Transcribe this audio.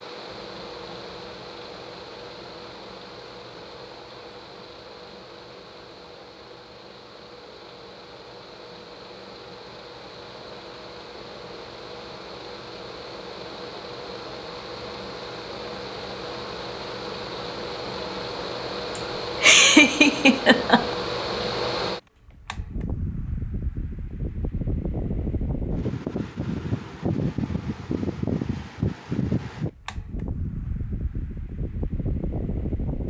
(no speech)